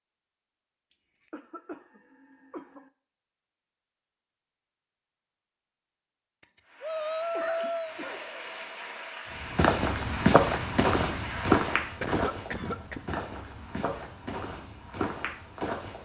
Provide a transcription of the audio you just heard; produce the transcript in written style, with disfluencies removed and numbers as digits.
(no speech)